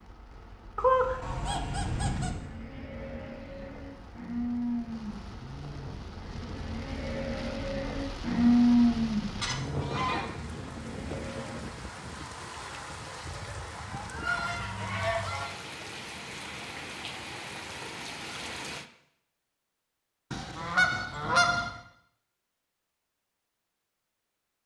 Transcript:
(no speech)